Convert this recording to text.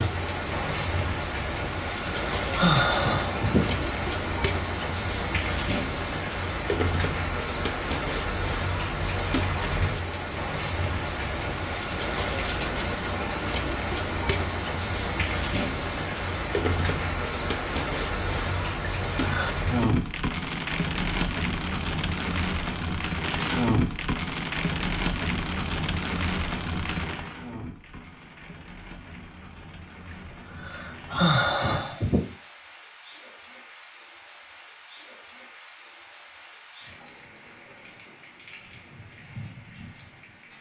(no speech)